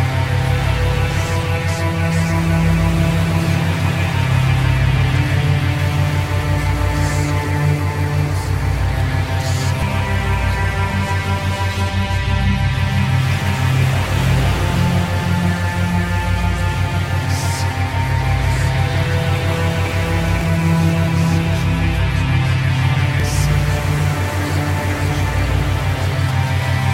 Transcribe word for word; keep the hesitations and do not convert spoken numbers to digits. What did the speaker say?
(no speech)